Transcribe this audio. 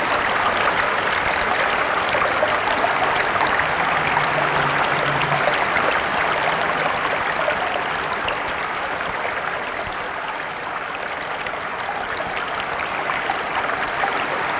(no speech)